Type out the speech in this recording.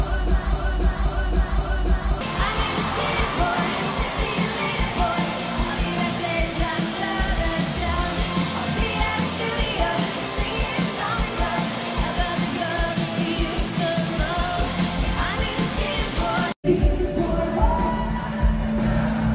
(no speech)